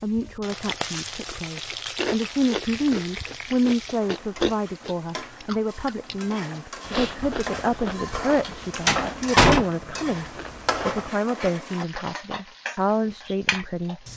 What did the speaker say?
a mutual attachment took place, and as soon as convenient, women slaves were provided for her, and they were publicly married. They could but get up into the turret, she thought, to see if anyone was coming. If a climb up there seemed impossible, tall and straight and pretty,